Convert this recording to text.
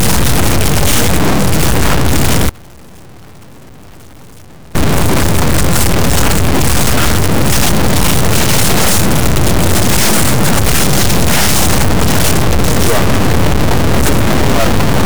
(no speech)